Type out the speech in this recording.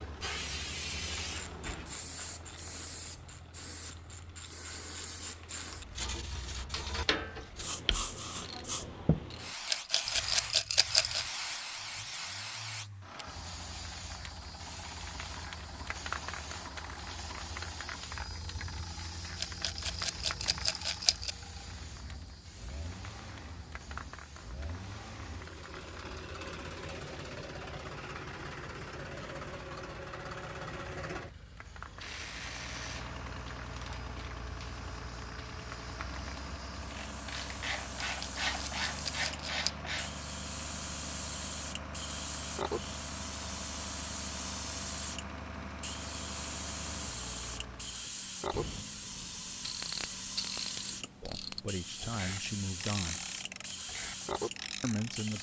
But each time she moved on. Experiments in the